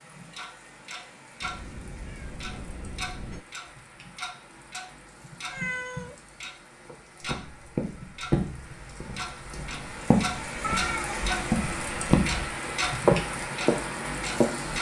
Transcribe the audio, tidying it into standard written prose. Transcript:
(no speech)